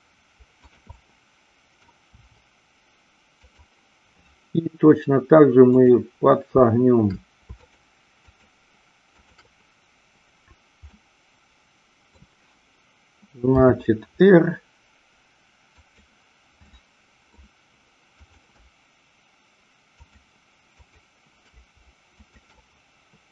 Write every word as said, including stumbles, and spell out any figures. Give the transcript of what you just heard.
И точно так же мы подсогнем. Значит, R.